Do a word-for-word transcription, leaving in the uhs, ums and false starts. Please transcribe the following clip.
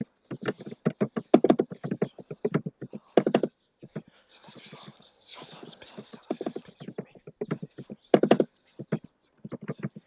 (no speech)